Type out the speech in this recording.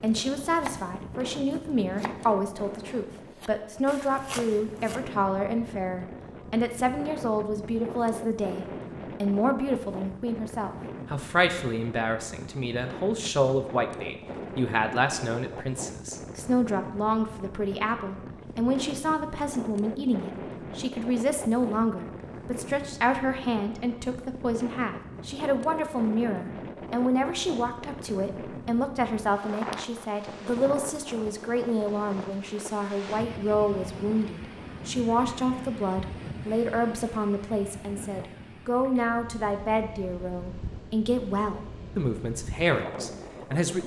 And she was satisfied, for she knew the mirror always told the truth. But Snowdrop grew ever taller and fairer, and at 7 years old was beautiful as the day, and more beautiful than the queen herself. How frightfully embarrassing to meet a whole shoal of whitebait you had last known at Prince's. Snowdrop longed for the pretty apple, and when she saw the peasant woman eating it, she could resist no longer, but stretched out her hand and took the poisoned half. She had a wonderful mirror, and whenever she walked up to it and looked at herself in it, she said, the little sister was greatly alarmed when she saw her white roe was wounded. She washed off the blood, laid herbs upon the place, and said, go now to thy bed, dear roe, and get well. The movements of harems, and has